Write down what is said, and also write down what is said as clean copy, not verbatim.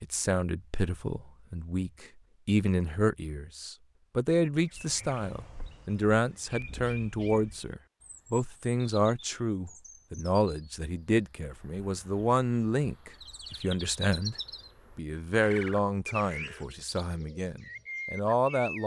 It sounded pitiful and weak, even in her ears. But they had reached the stile, and Durrance had turned towards her. Both things are true. The knowledge that he did care for me was the one link, if you understand. Be a very long time before she saw him again, and all that